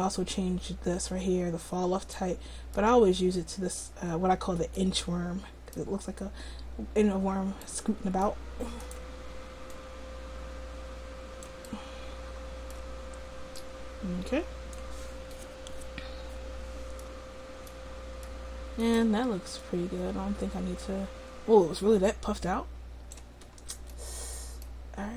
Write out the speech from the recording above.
Also change this right here, the fall off type, but I always use it to this what I call the inchworm, because it looks like a worm scooting about. Okay, and that looks pretty good. I don't think I need to. Oh, it was really that puffed out.